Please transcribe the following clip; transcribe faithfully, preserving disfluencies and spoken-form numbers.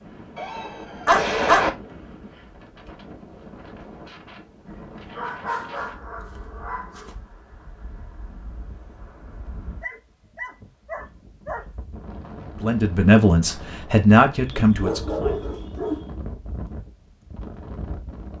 Blended benevolence had not yet come to its climax.